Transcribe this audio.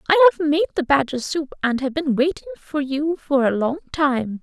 I have made the badger soup and have been waiting for you for a long time.